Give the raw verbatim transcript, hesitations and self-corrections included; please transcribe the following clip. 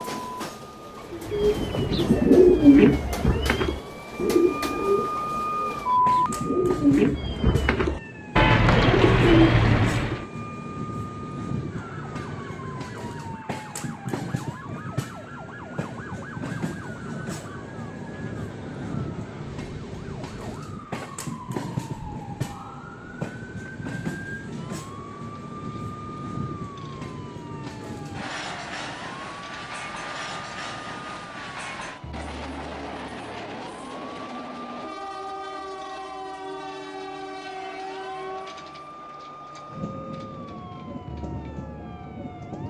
(no speech)